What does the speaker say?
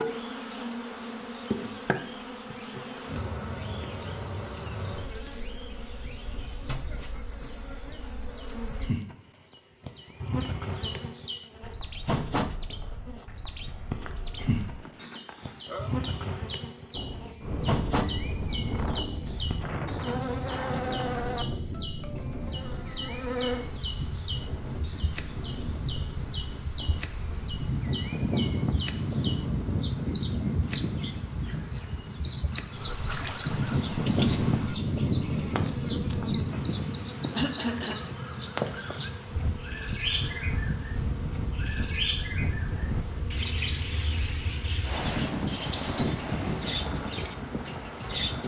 (no speech)